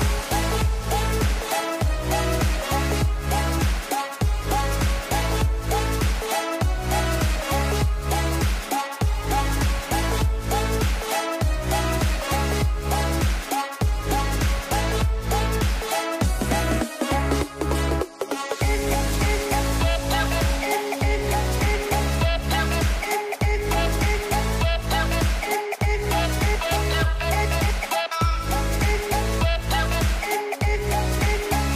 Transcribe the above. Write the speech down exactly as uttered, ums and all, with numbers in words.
(no speech)